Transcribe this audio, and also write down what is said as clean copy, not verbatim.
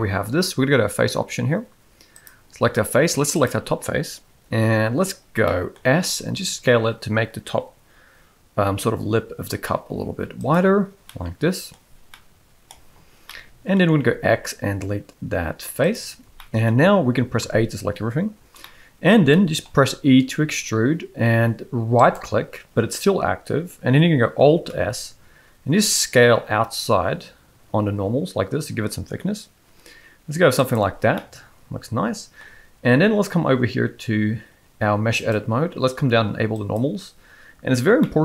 we have this. We're going to go to our face option here. Select our face. Let's select our top face. And let's go S and just scale it to make the top sort of lip of the cup a little bit wider, like this. And then we'll go X and delete that face. And now we can press A to select everything. And then just press E to extrude and right click, but it's still active. And then you can go Alt S and just scale outside on the normals like this to give it some thickness. Let's go with something like that. Looks nice. And then let's come over here to our mesh edit mode. Let's come down and enable the normals. And it's very important